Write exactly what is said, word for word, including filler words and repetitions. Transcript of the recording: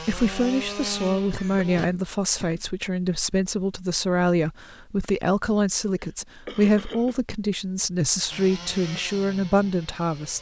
If we furnish the soil with ammonia and the phosphates which are indispensable to the cerealia, with the alkaline silicates, we have all the conditions necessary to ensure an abundant harvest.